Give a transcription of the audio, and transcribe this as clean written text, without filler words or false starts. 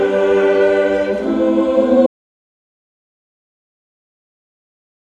(no speech)